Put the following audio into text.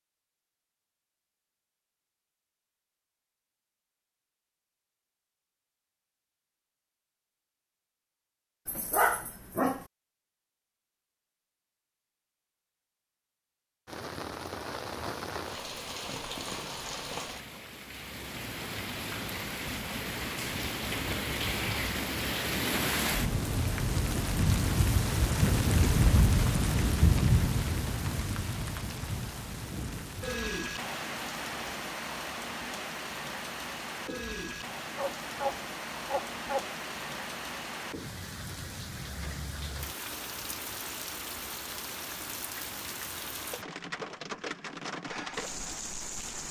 (no speech)